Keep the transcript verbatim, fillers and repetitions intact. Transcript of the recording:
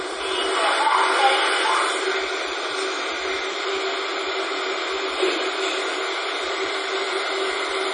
(no speech)